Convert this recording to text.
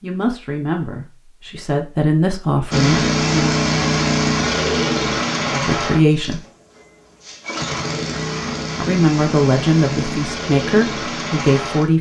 "You must remember," she said, "that in this offering the creation. Remember the legend of the feast maker who gave 40